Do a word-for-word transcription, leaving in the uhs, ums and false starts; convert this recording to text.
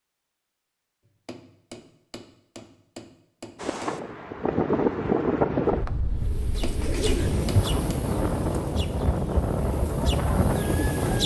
(no speech)